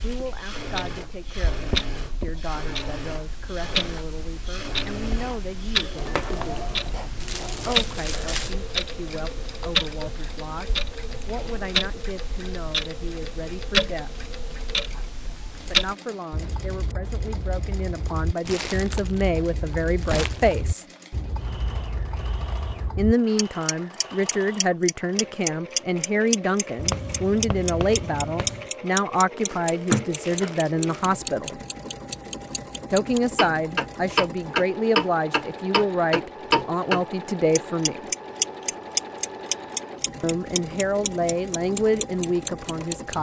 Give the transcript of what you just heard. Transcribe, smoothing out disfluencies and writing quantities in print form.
We will ask God to take care of him, dear daughter, said Rose, caressing the little weeper, and we know that he is able to do it. Oh, cried Elsie, as she wept over Walter's loss, what would I not give to know that he is ready for death? But not for long. They were presently broken in upon by the appearance of May with a very bright face. In the meantime, Richard had returned to camp, and Harry Duncan, wounded in a late battle, now occupied his deserted bed in the hospital. Joking aside, I shall be greatly obliged if you will write to Aunt Wealthy today for me. And Harold lay languid and weak upon his cot.